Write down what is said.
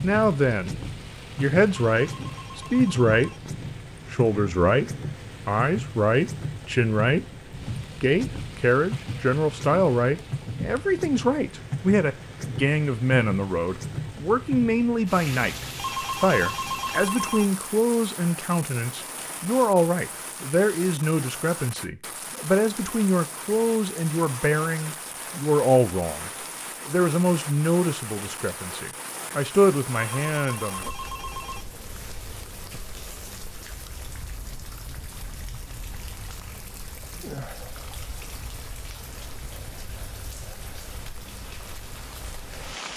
Now then, your head's right, speed's right, shoulders right, eyes right, chin right, gait, carriage, general style right, everything's right. We had a gang of men on the road, working mainly by night. Fire, as between clothes and countenance, you're all right. There is no discrepancy. But as between your clothes and your bearing, you're all wrong. There is a most noticeable discrepancy. I stood with my hand on the...